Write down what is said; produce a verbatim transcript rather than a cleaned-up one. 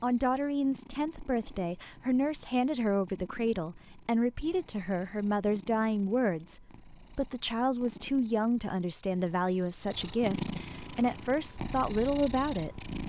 On Dotterine's tenth birthday, her nurse handed her over the cradle and repeated to her her mother's dying words. But the child was too young to understand the value of such a gift, and at first thought little about it.